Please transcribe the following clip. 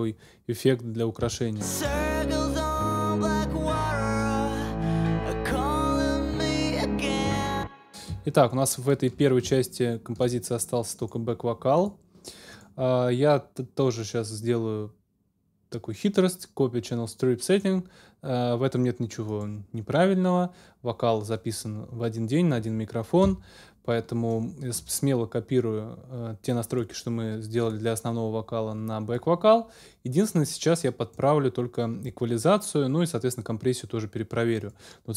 эффект для украшения. Итак, у нас в этой первой части композиции остался только бэк-вокал. Я тоже сейчас сделаю такую хитрость, Copy Channel Strip Setting. В этом нет ничего неправильного. Вокал записан в один день на один микрофон, поэтому я смело копирую те настройки, что мы сделали для основного вокала, на бэк-вокал. Единственное, сейчас я подправлю только эквализацию, ну и, соответственно, компрессию тоже перепроверю. Но